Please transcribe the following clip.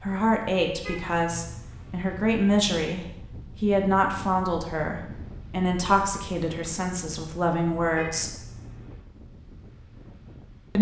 Her heart ached because, in her great misery, he had not fondled her and intoxicated her senses with loving words.